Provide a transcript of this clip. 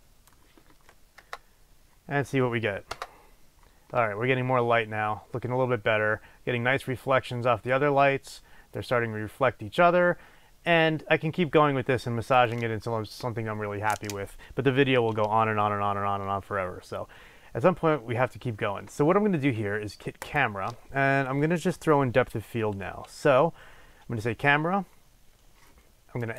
And see what we get. Alright, we're getting more light now, looking a little bit better, getting nice reflections off the other lights. They're starting to reflect each other, and I can keep going with this and massaging it until it's something I'm really happy with. But the video will go on and on and on and on and on forever, so at some point we have to keep going. So what I'm going to do here is hit camera, and I'm going to just throw in depth of field now. So I'm going to say camera, I'm going to